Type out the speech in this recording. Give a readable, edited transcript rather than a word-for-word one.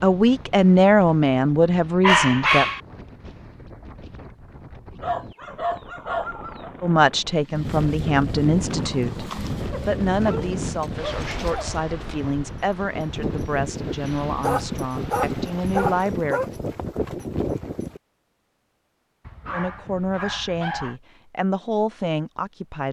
A weak and narrow man would have reasoned that much taken from the Hampton Institute, but none of these selfish or short-sighted feelings ever entered the breast of General Armstrong. Erecting a new library in a corner of a shanty, and the whole thing occupied